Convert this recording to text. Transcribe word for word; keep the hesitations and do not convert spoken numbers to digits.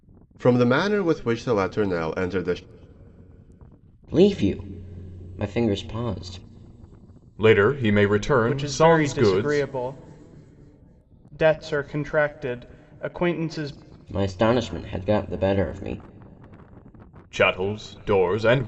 From the manner with which the Latournelle entered the... Leave you. My fingers paused. Later, he may return, which is very disagreeable. Debts are contracted. Acquaintances... My astonishment had got the better of me. Chattels, doors, and